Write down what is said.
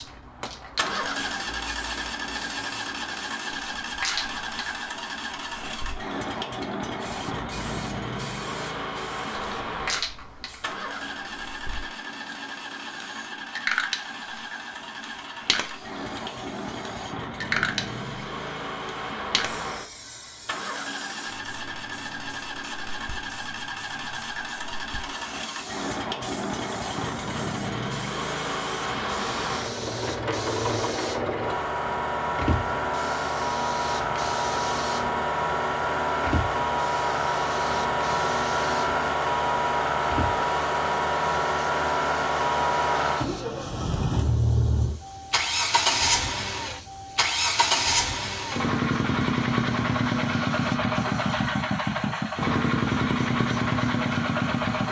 (no speech)